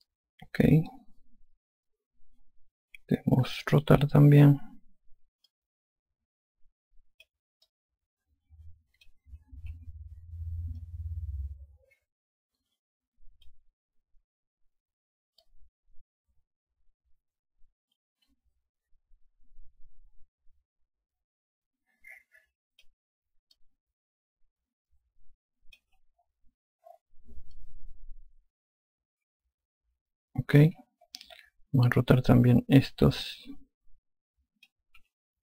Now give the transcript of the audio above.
Ok. Debemos rotar también. Ok, vamos a rotar también estos.